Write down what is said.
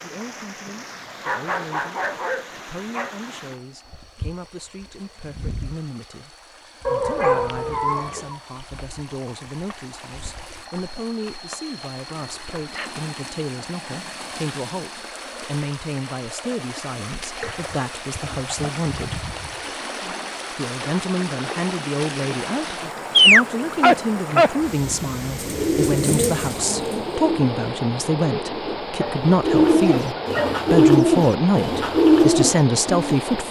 The old gentleman, the old lady, the pony and the chaise came up the street in perfect unanimity, until they arrived within some half a dozen doors of the notary's house, when the pony, deceived by a brass plate beneath a tailor's knocker, came to a halt, and maintained by a sturdy silence that that was the house they wanted. The old gentleman then handed the old lady out, and after looking at him with an approving smile, they went into the house, talking about him as they went. Kit could not help feeling, bedroom floor at night, is to send a stealthy footfall